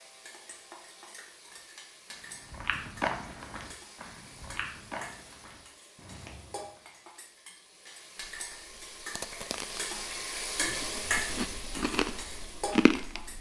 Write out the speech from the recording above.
(no speech)